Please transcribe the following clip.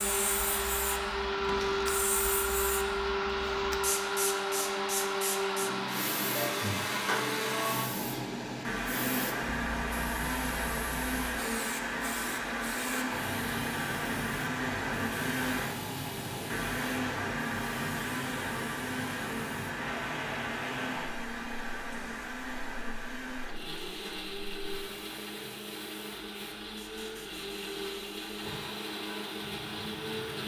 (no speech)